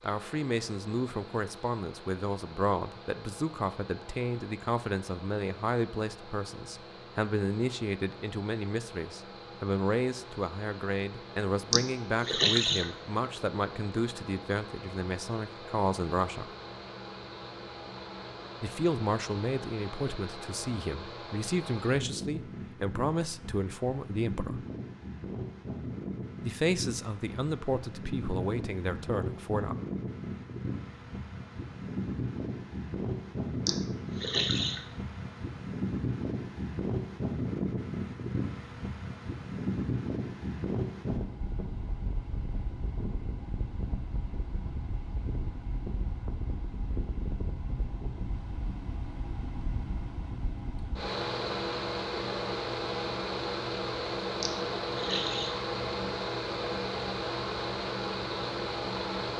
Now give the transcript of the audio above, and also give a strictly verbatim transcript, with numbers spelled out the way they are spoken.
Our Freemasons knew from correspondence with those abroad that Bezukhov had obtained the confidence of many highly placed persons, had been initiated into many mysteries, had been raised to a higher grade, and was bringing back with him much that might conduce to the advantage of the Masonic cause in Russia. The Field Marshal made an appointment to see him, received him graciously, and promised to inform the Emperor. The faces of the undeported people awaiting their turn for now.